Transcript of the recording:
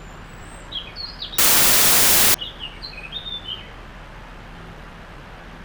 (no speech)